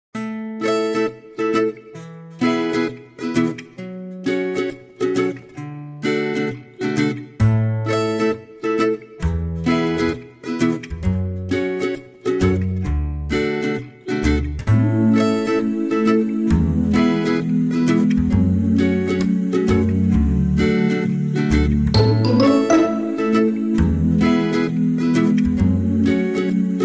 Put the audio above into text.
(no speech)